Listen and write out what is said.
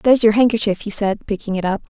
"There's your handkerchief," he said, picking it up.